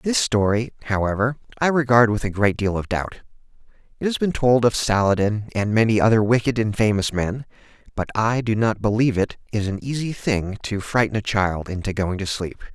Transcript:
This story, however, I regard with a great deal of doubt. It has been told of Saladin and many other wicked and famous men, but I do not believe it is an easy thing to frighten a child into going to sleep.